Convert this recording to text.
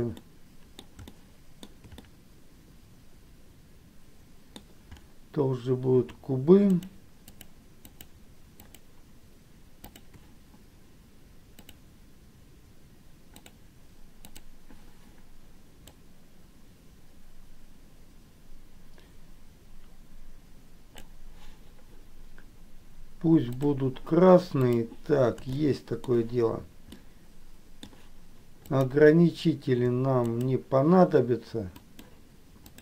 тоже будут кубы. Пусть будут красные. Так, есть такое дело. Ограничители нам не понадобятся.